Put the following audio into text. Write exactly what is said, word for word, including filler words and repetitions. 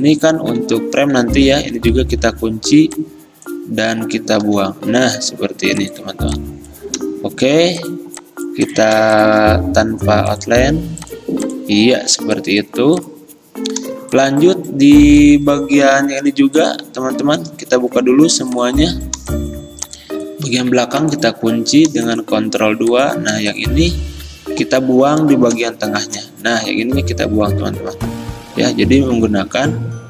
Ini kan untuk frame nanti ya, ini juga kita kunci dan kita buang. Nah seperti ini teman-teman. Oke, kita tanpa outline. Iya seperti itu. Lanjut di bagian ini juga teman-teman, kita buka dulu semuanya. Bagian belakang kita kunci dengan kontrol dua. Nah yang ini kita buang di bagian tengahnya. Nah yang ini kita buang teman-teman ya, jadi menggunakan